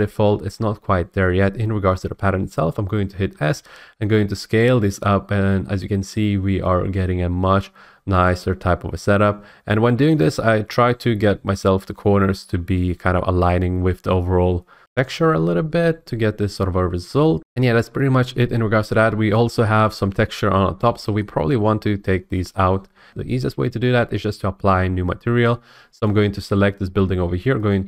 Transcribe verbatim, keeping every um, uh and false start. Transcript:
default, it's not quite there yet in regards to the pattern itself. I'm going to hit S. I'm going to scale this up, and as you can see, we are getting a much nicer type of a setup. And when doing this, I try to get myself the corners to be kind of aligning with the overall texture a little bit to get this sort of a result. And yeah, that's pretty much it in regards to that. We also have some texture on top, so we probably want to take these out. The easiest way to do that is just to apply new material. So I'm going to select this building over here, going